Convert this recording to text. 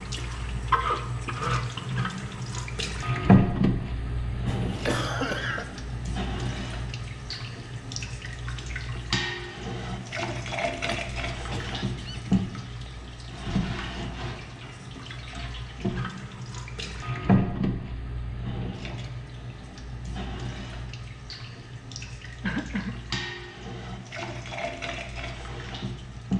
(no speech)